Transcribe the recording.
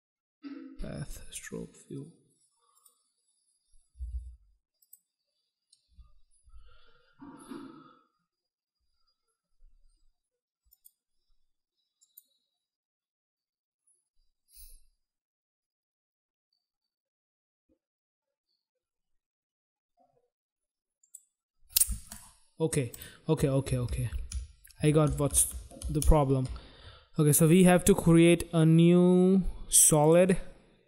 path stroke fill. Okay. I got what's the problem. Okay, so we have to create a new solid